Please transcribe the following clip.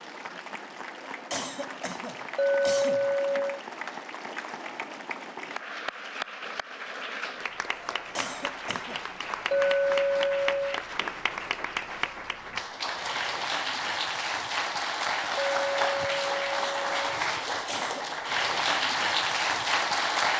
(no speech)